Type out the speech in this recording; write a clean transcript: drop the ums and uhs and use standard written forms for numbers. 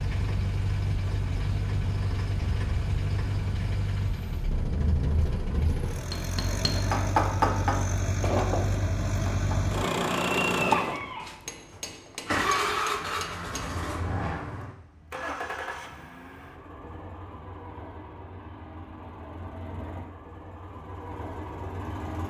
(no speech)